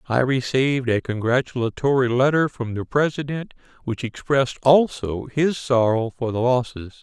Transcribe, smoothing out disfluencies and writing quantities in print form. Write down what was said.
I received a congratulatory letter from the President, which expressed also his sorrow for the losses.